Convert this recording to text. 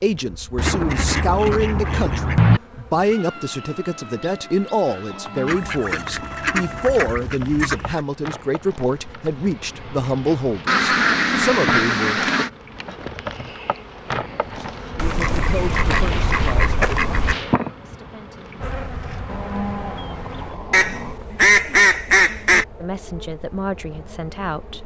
Agents were soon scouring the country, buying up the certificates of the debt in all its varied forms, before the news of Hamilton's great report had reached the humble holders, some of whom would have compelled to furnish supplies. The messenger that Marjorie had sent out.